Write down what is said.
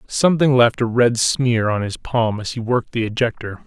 Something left a red smear on his palm as he worked the ejector.